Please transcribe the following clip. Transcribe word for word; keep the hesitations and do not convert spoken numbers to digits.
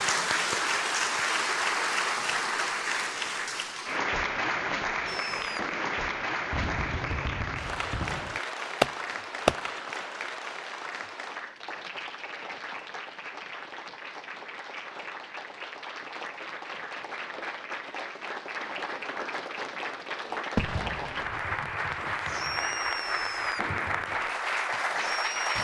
(no speech)